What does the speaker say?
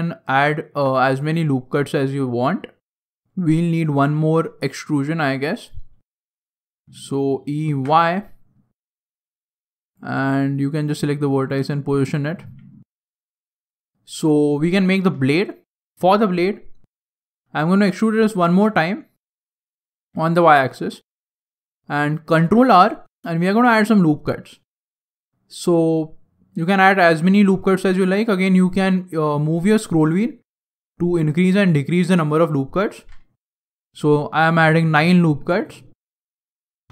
add as many loop cuts as you want. We'll need one more extrusion, I guess. So EY, and you can just select the vertex and position it. So we can make the blade. For the blade, I'm going to extrude this one more time on the y-axis and Control R, and we are going to add some loop cuts. So you can add as many loop cuts as you like. Again, you can move your scroll wheel to increase and decrease the number of loop cuts. So I am adding 9 loop cuts.